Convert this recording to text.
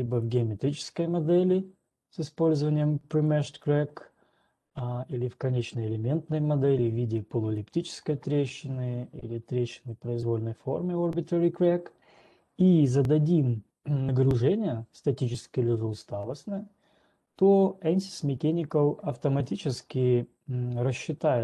либо в геометрической модели с использованием Pre-Meshed Crack, или в конечной элементной модели в виде полуэллиптической трещины или трещины произвольной формы Arbitrary Crack, и зададим нагружение статическое или усталостное, то ANSYS Mechanical автоматически рассчитает